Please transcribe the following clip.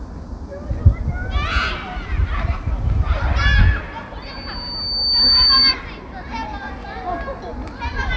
(no speech)